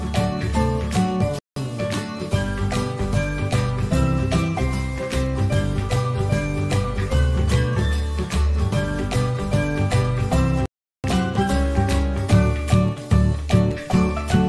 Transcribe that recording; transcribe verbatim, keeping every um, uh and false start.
(no speech)